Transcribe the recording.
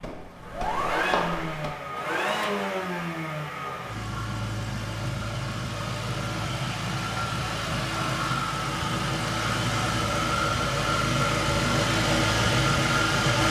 (no speech)